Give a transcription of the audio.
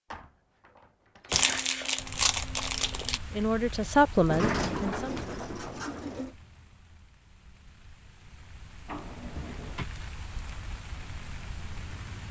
in order to supplement in some